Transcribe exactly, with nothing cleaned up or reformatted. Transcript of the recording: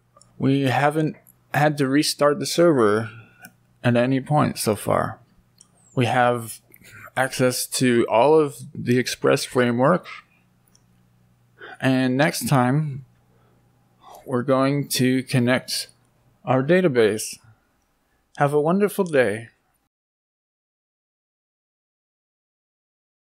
We haven't had to restart the server at any point so far. We have access to all of the Express framework. And next time, we're going to connect our database. Have a wonderful day.